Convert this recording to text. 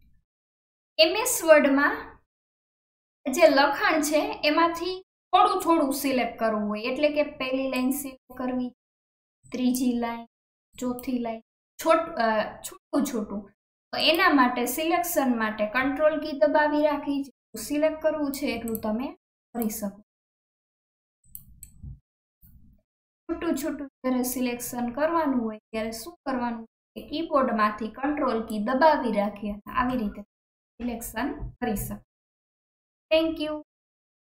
MS Word માં જે લખાણ છે એમાંથી થોડું થોડું સિલેક્ટ કરવું હોય, એટલે કે પહેલી લાઈન સિલેક્ટ કરવી, ત્રીજી લાઈન, ચોથી લાઈન, છોટું છોટું. તો એના માટે સિલેક્શન માટે કંટ્રોલ કી દબાવી રાખી, સિલેક્ટ કરવું છે એટલું તમે કરી શકો. છોટું છોટું જ્યારે સિલેક્શન કરવાનું હોય ત્યારે શું કરવાનું, કીબોર્ડમાંથી કંટ્રોલ કી દબાવી રાખી આવી રીતે સિલેક્શન કરી શકો. Thank you.